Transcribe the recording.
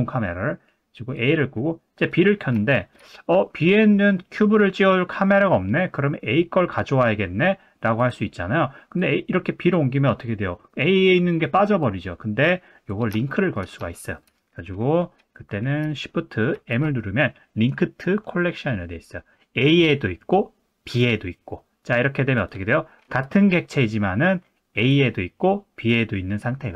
카메라를 지고 A를 끄고 이제 B를 켰는데 B에는 큐브를 찍어줄 카메라가 없네. 그러면 A 걸 가져와야겠네 라고 할 수 있잖아요. 근데 이렇게 B로 옮기면 어떻게 돼요? A에 있는 게 빠져버리죠. 근데 요걸 링크를 걸 수가 있어요. 그래가지고 그때는 Shift M을 누르면 링크 to 컬렉션이 되어 있어요. A에도 있고 B에도 있고. 자, 이렇게 되면 어떻게 돼요? 같은 객체이지만은 A에도 있고 B에도 있는 상태가